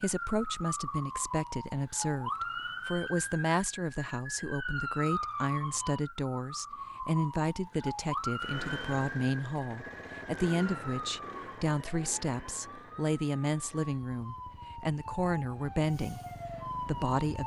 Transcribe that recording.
His approach must have been expected and observed, for it was the master of the house who opened the great iron-studded doors and invited the detective into the broad main hall, at the end of which, down 3 steps, lay the immense living room, and the coroner were bending the body of